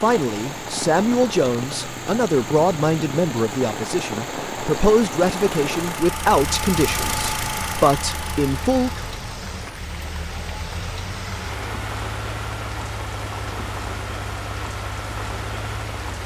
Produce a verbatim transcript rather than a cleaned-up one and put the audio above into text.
Finally, Samuel Jones, another broad-minded member of the opposition, proposed ratification without conditions, but in full